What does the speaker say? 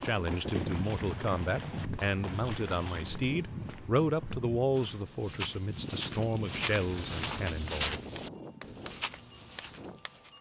challenged into mortal combat, and, mounted on my steed, rode up to the walls of the fortress amidst a storm of shells and cannonballs.